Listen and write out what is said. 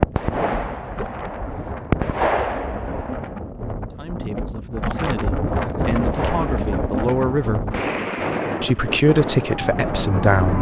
Timetables of the vicinity, and the topography of the lower river. She procured a ticket for Epsom Downs.